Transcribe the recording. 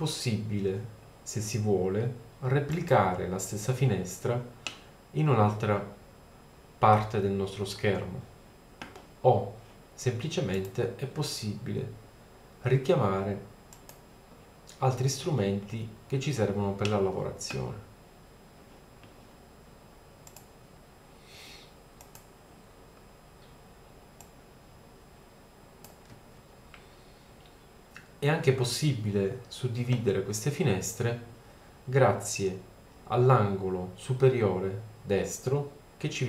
possibile, se si vuole, replicare la stessa finestra in un'altra parte del nostro schermo, o semplicemente è possibile richiamare altri strumenti che ci servono per la lavorazione. È anche possibile suddividere queste finestre grazie all'angolo superiore destro che ci